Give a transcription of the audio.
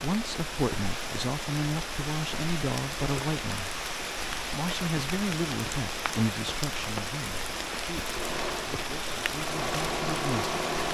Once a fortnight is often enough to wash any dog but a white one. Washing has very little effect in the destruction of them.